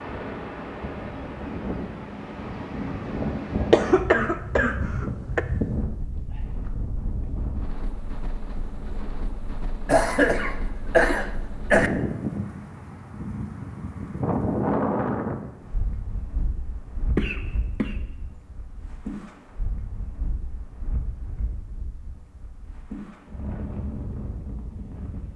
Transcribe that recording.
(no speech)